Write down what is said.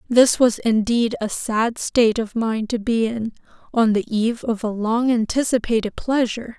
This was indeed a sad state of mind to be in, on the eve of a long-anticipated pleasure.